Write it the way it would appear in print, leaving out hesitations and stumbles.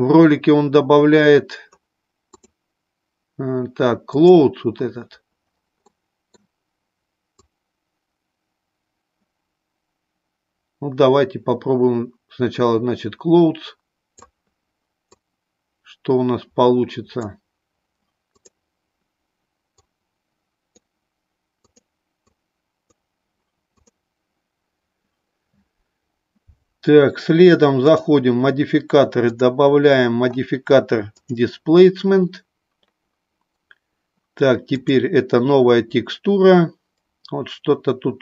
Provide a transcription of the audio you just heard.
В ролике он добавляет так, Clouds вот этот. Ну, давайте попробуем сначала, значит, Clouds. Что у нас получится? Так, следом заходим в модификаторы, добавляем модификатор Displacement. Так, теперь это новая текстура. Вот что-то тут